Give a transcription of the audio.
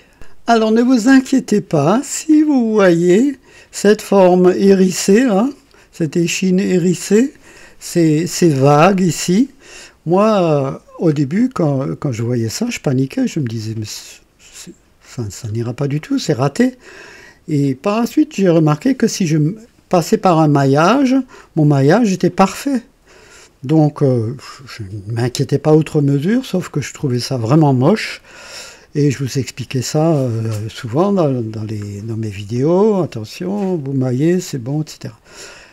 Alors ne vous inquiétez pas, si vous voyez cette forme hérissée, hein, cette échine hérissée, c'est vague ici. Moi, au début, quand je voyais ça, je paniquais, je me disais, mais ça n'ira pas du tout, c'est raté. Et par la suite, j'ai remarqué que si je passais par un maillage, mon maillage était parfait. Donc, je ne m'inquiétais pas outre mesure, sauf que je trouvais ça vraiment moche. Et je vous expliquais ça souvent dans mes vidéos. Attention, vous maillez, c'est bon, etc.